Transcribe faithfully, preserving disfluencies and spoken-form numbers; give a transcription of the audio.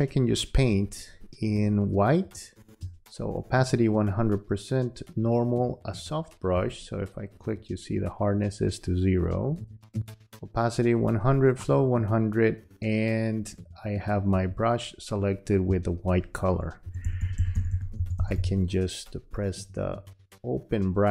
I can just paint in white. So opacity one hundred percent, normal, a soft brush. So if I click, you see the hardness is to zero. Opacity one hundred, flow one hundred, and I have my brush selected with the white color. I can just press the open brush